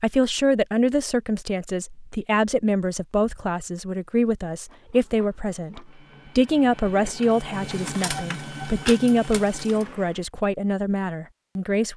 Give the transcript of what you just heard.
I feel sure that under the circumstances, the absent members of both classes would agree with us if they were present. Digging up a rusty old hatchet is nothing, but digging up a rusty old grudge is quite another matter, and Grace